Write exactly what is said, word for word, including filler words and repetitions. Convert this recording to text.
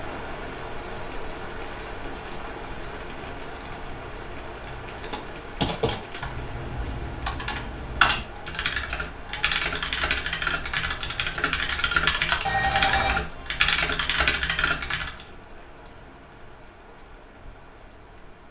(no speech)